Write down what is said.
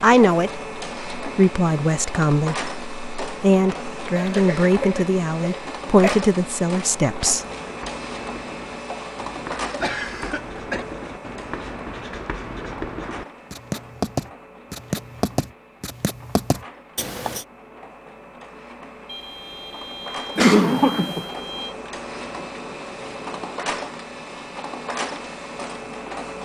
"I know it," replied West calmly, and, dragging Braith into the alley, pointed to the cellar steps.